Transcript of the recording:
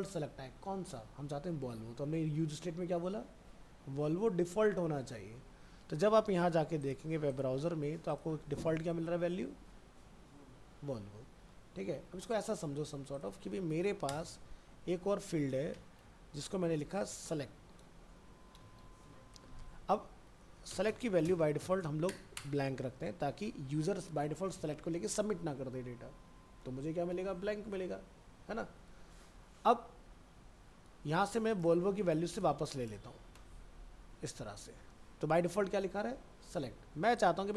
Select है, कौन सा हम चाहते हैं वॉल्वो, तो हमने यूज स्टेट में क्या बोला वॉल्वो डिफ़ॉल्ट होना चाहिए। तो जब आप यहाँ जाके देखेंगे वेब ब्राउज़र में तो आपको डिफ़ॉल्ट क्या मिल रहा है वैल्यू वॉल्वो, ठीक है। अब इसको ऐसा समझो सम सॉर्ट ऑफ कि भाई मेरे पास एक और फील्ड है जिसको मैंने लिखा सेलेक्ट। अब सेलेक्ट की वैल्यू बाय डिफ़ॉल्ट हम लोग ब्लैंक रखते हैं ताकि यूज़र बाय डिफ़ॉल्ट सेलेक्ट को लेके सबमिट ना कर दे डेटा, तो मुझे क्या मिलेगा ब्लैंक मिलेगा, है ना। अब यहाँ से मैं वॉल्वो की वैल्यू से वापस ले लेता हूँ इस तरह से, तो बाय डिफ़ॉल्ट क्या लिखा रहा है सेलेक्ट। मैं चाहता हूँ कि